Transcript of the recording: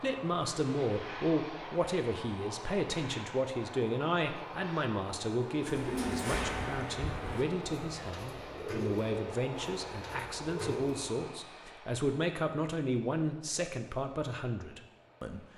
Let Master More, or whatever he is, pay attention to what he is doing, and I and my master will give him as much clarity ready to his hand in the way of adventures and accidents of all sorts as would make up not only 1/2 part but 100.